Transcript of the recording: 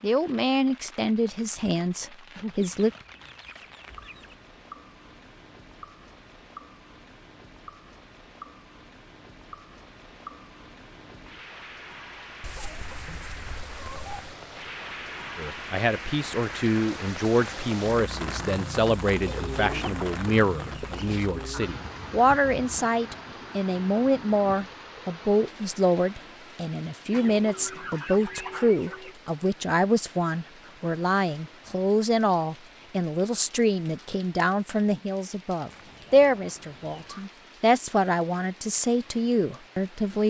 The old man extended his hands, his lips. I had a piece or two in George P. Morris's then celebrated and fashionable Mirror of New York City. Water in sight. In a moment more, a boat was lowered, and in a few minutes the boat's crew, of which I was one, were lying, clothes and all, in a little stream that came down from the hills above. There, Mr. Walton, that's what I wanted to say to you.